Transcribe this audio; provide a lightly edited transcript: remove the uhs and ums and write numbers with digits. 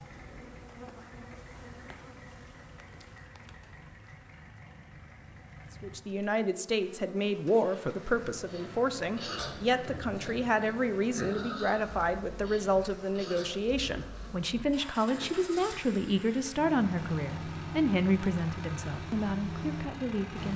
which the United States had made war for the purpose of enforcing, yet the country had every reason to be gratified with the result of the negotiation. When she finished college, she was naturally eager to start on her career, and Henry presented himself. About in clear-cut relief again.